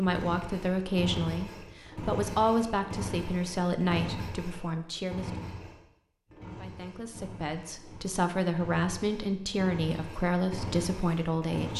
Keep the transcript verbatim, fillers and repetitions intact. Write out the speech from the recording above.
might walk thither occasionally, but was always back to sleep in her cell at night to perform cheerless by thankless sickbeds, to suffer the harassment and tyranny of querulous, disappointed old age.